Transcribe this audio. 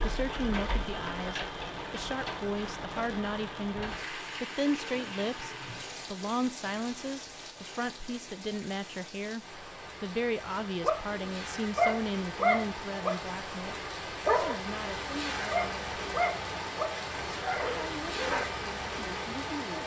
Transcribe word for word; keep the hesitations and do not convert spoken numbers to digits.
The searching look of the eyes, the sharp voice, the hard knotty fingers, the thin straight lips, the long silences, the front piece that didn't match her hair, the very obvious parting that seemed sewn in with linen thread and black net. There was not a single item that faded. "How little it is, my dear!